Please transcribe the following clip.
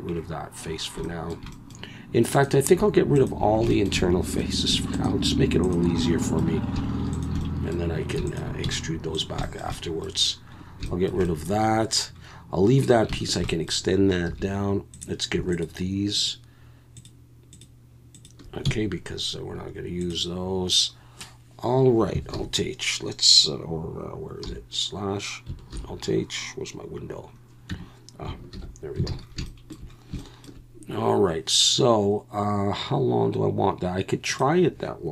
rid of that face for now. In fact, I think I'll get rid of all the internal faces for now. Just make it a little easier for me. And then I can extrude those back afterwards. I'll get rid of that. I'll leave that piece. I can extend that down. Let's get rid of these. Okay, because we're not going to use those. All right, Alt H. Let's, where is it? Slash Alt H. Where's my window? Ah, there we go. All right, so how long do I want that? I could try it that long.